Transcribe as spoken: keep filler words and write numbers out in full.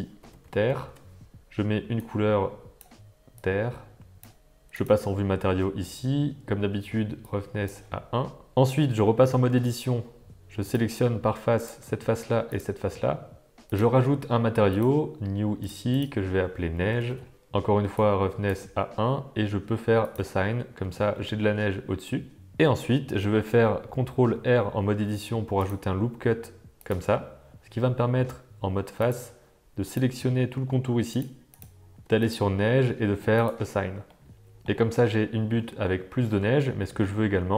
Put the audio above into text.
terre, je mets une couleur terre, je passe en vue matériaux ici, comme d'habitude, roughness à un. Ensuite, je repasse en mode édition, je sélectionne par face cette face-là et cette face-là. Je rajoute un matériau, new ici, que je vais appeler neige. Encore une fois, roughness à un et je peux faire assign, comme ça j'ai de la neige au-dessus. Et ensuite, je vais faire contrôle R en mode édition pour ajouter un loop cut, comme ça. Ce qui va me permettre, en mode face, de sélectionner tout le contour ici, d'aller sur neige et de faire assign. Et comme ça, j'ai une butte avec plus de neige, mais ce que je veux également,